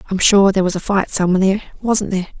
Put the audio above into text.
I'm sure there was a fight somewhere there, wasn't there?